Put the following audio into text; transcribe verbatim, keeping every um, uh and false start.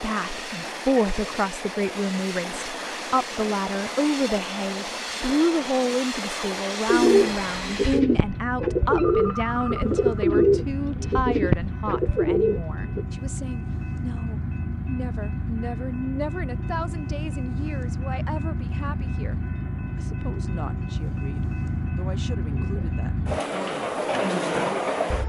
Back and forth across the great room they raced, up the ladder, over the hay, through the hole into the stable, round and round, in and out, up and down, until they were too tired and hot for any more. She was saying, no, never, never, never in a thousand days and years will I ever be happy here. I suppose not, she agreed, though I should have included that.